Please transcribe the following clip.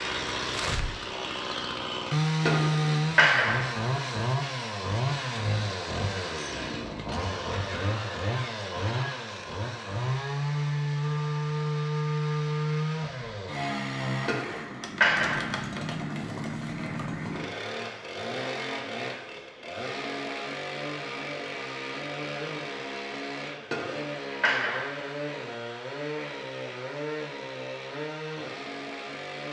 (no speech)